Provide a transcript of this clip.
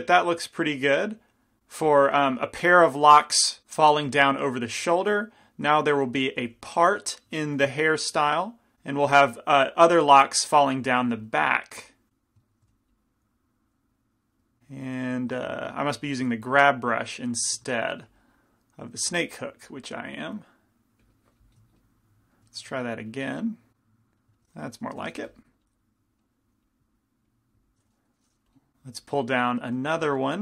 That looks pretty good. For a pair of locks falling down over the shoulder, now there will be a part in the hairstyle, and we'll have other locks falling down the back. And I must be using the grab brush instead of the snake hook, which I am. Let's try that again. That's more like it. Let's pull down another one.